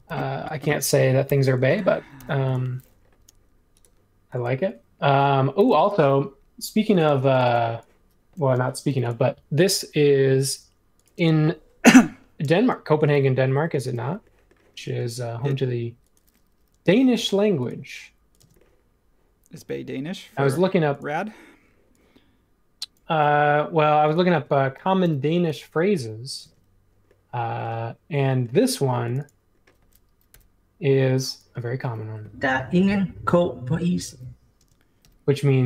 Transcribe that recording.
I can't say that things are bae, but I like it. Oh, also, speaking of, well, not speaking of, but this is in Denmark, Copenhagen, Denmark, is it not? Which is home to the Danish language. Is bae Danish? I was looking up rad. Well, I was looking up common Danish phrases, and this one is a very common one. Der er ingen ko på isen. Which means